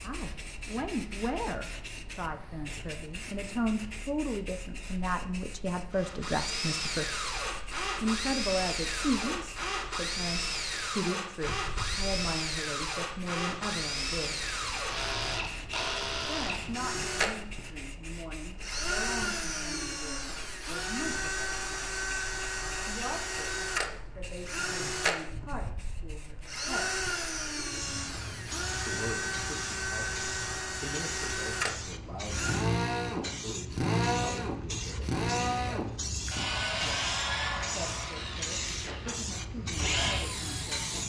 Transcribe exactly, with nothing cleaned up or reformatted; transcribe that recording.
How? When? Where? cried Clarence Hervey, in a tone totally different from that in which he had first addressed Mister Percy. Incredible as it seems, said Clarence, to be true. I admire her ladyship more than ever I did. Clarence not in the morning, that they should be part to her head. The word the minister also allowed